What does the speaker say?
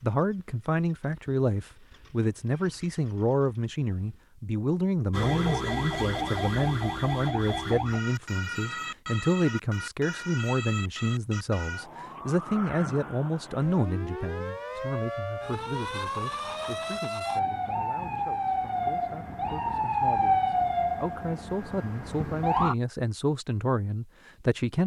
The hard, confining factory life, with its never-ceasing roar of machinery, bewildering the minds and intellects of the men who come under its deadening influences until they become scarcely more than machines themselves, is a thing as yet almost unknown in Japan. Summer making her first visit to the place is frequently started by loud shouts from both clerks and small boys, outcries so sudden, so simultaneous, and so stentorian, that she cannot